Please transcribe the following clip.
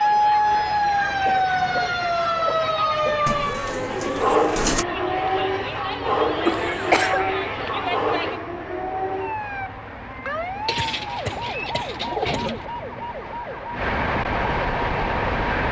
(no speech)